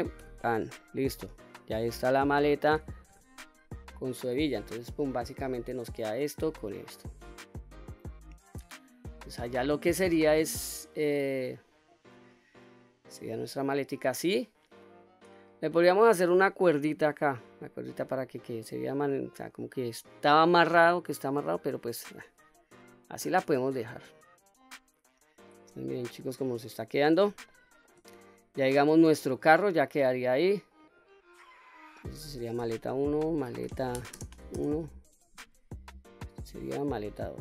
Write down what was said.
Tan, listo, ya está la maleta con su hebilla. Entonces pum, básicamente nos queda esto con esto. Pues allá lo que sería es sería nuestra maletica así. Le podríamos hacer una cuerdita acá, una cuerdita para que se vea más, o sea, como que está amarrado, pero pues así la podemos dejar. Entonces, miren chicos cómo se está quedando. Ya digamos nuestro carro ya quedaría ahí. Entonces sería maleta 1, maleta 1, sería maleta 2.